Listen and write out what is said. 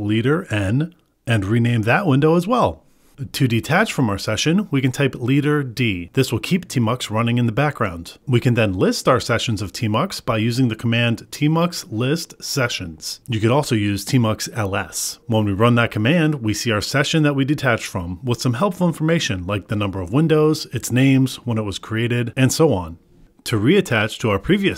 leader N and rename that window as well. To detach from our session, we can type leader D. This will keep tmux running in the background. We can then list our sessions of tmux by using the command tmux list sessions. You could also use tmux ls. When we run that command, we see our session that we detached from with some helpful information like the number of windows, its names, when it was created, and so on. To reattach to our previous